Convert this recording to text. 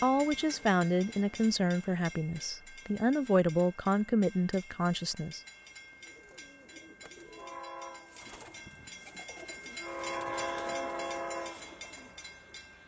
all which is founded in a concern for happiness, the unavoidable concomitant of consciousness.